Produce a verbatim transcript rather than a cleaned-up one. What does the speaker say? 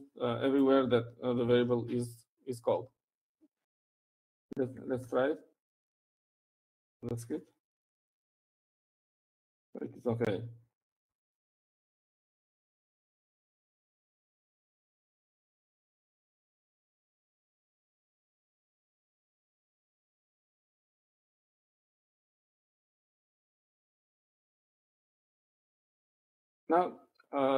uh, everywhere that uh, the variable is is called. Let's, let's try it. The script. It's okay. Now, uh,